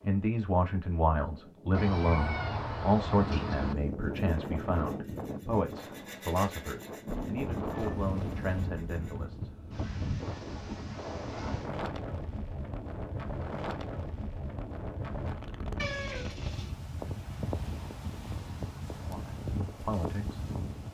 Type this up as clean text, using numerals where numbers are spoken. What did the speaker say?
In these Washington wilds, living alone, all sorts of men may perchance be found, poets, philosophers, and even full-blown transcendentalists. Politics,